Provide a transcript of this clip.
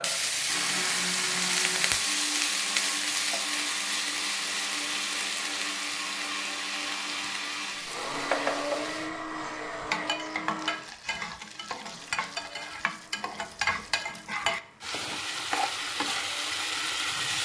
(no speech)